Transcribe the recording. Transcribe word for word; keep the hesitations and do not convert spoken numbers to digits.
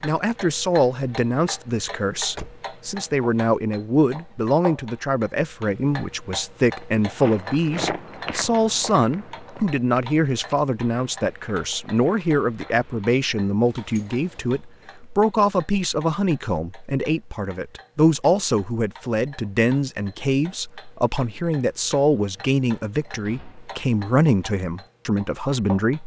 Now after Saul had denounced this curse, since they were now in a wood belonging to the tribe of Ephraim, which was thick and full of bees, Saul's son, who did not hear his father denounce that curse, nor hear of the approbation the multitude gave to it, broke off a piece of a honeycomb, and ate part of it. Those also who had fled to dens and caves, upon hearing that Saul was gaining a victory, came running to him, instrument of husbandry,